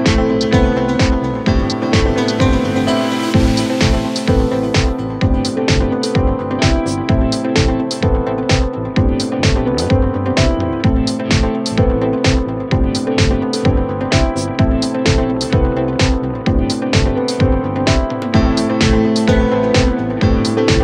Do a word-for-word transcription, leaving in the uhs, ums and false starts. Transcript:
(no speech)